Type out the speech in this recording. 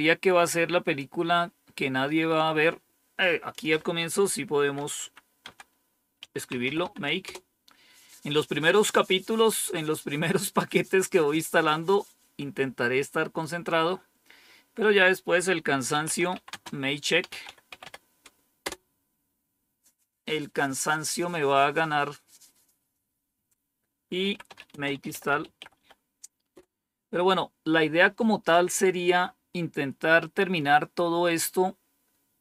Ya que va a ser la película que nadie va a ver. Aquí al comienzo sí podemos escribirlo, make. En los primeros capítulos, en los primeros paquetes que voy instalando, intentaré estar concentrado. Pero ya después el cansancio, make check. El cansancio me va a ganar. Y make install. Pero bueno, la idea como tal sería intentar terminar todo esto